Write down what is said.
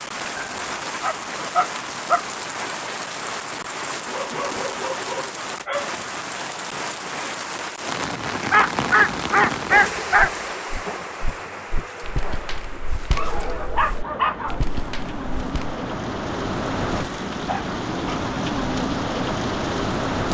(no speech)